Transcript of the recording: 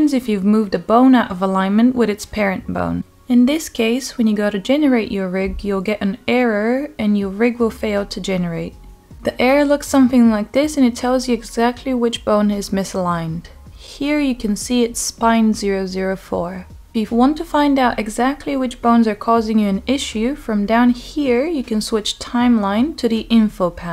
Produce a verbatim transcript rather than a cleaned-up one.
if you've moved a bone out of alignment with its parent bone. In this case, when you go to generate your rig, you'll get an error and your rig will fail to generate. The error looks something like this and it tells you exactly which bone is misaligned. Here you can see it's spine zero zero four. If you want to find out exactly which bones are causing you an issue, from down here you can switch timeline to the info panel.